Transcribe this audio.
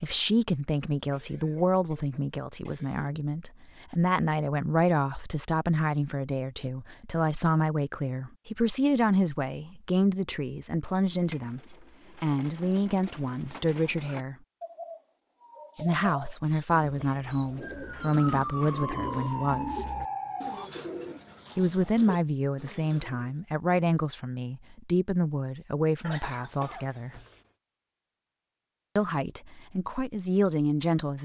If she can think me guilty, the world will think me guilty, was my argument. And that night I went right off to stop in hiding for a day or two, till I saw my way clear. He proceeded on his way, gained the trees, and plunged into them. And, leaning against one, stood Richard Hare. In the house, when her father was not at home, roaming about the woods with her when he was. He was within my view at the same time, at right angles from me, deep in the wood, away from the paths altogether. Height, and quite as yielding and gentle as